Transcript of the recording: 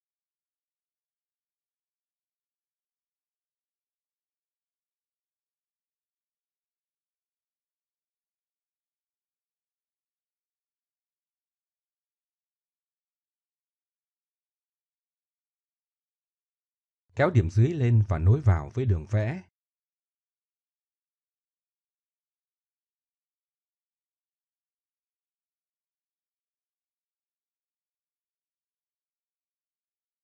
Kéo điểm dưới lên và nối vào với đường vẽ.